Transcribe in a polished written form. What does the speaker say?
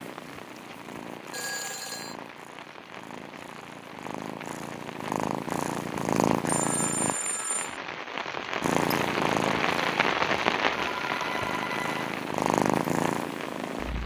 (no speech)